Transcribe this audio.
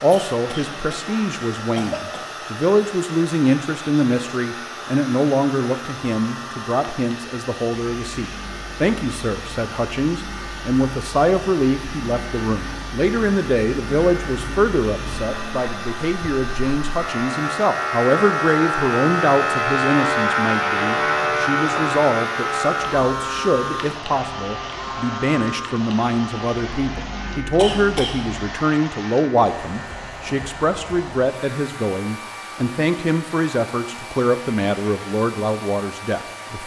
Also, his prestige was waning. The village was losing interest in the mystery, and it no longer looked to him to drop hints as the holder of the secret. "Thank you, sir," said Hutchings, and with a sigh of relief, he left the room. Later in the day, the village was further upset by the behavior of James Hutchings himself. However grave her own doubts of his innocence might be, she was resolved that such doubts should, if possible, be banished from the minds of other people. He told her that he was returning to Low Wycombe. She expressed regret at his going, and thanked him for his efforts to clear up the matter of Lord Loudwater's death.